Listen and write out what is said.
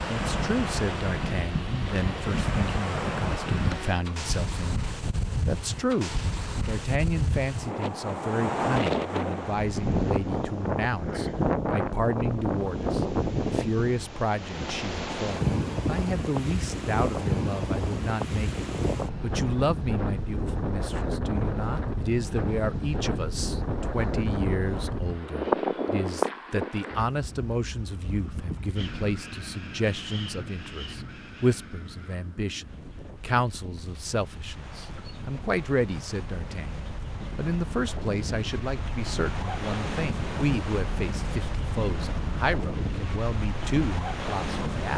"That's true," said D'Artagnan, then first thinking of the costume he found himself in. "That's true." D'Artagnan fancied himself very cunning when advising the lady to renounce, by pardoning De Wardes, the furious project she had formed. "If I had the least doubt of your love, I would not make it. But you love me, my beautiful mistress, do you not? It is that we are each of us 20 years older. It is that the honest emotions of youth have given place to suggestions of interest, whispers of ambition, counsels of selfishness." "I'm quite ready," said D'Artagnan. "But in the first place, I should like to be certain of one thing. We who have faced 50 foes on the high road can well meet 2 in the Place Royale.